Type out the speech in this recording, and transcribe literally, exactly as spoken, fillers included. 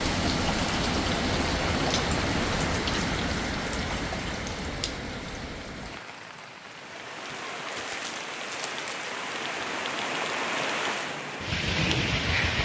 (no speech)